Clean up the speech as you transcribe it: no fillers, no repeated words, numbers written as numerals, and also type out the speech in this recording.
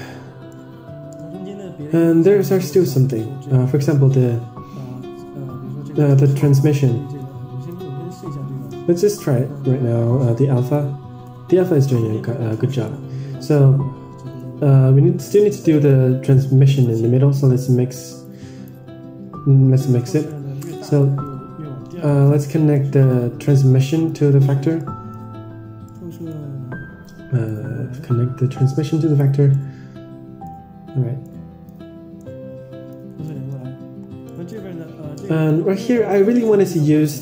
And there's still something. For example, the transmission. Let's just try it right now. The alpha is doing a good job. So we still need to do the transmission in the middle. So let's mix it. So let's connect the transmission to the vector. Connect the transmission to the vector. All right. And right here, I really wanted to use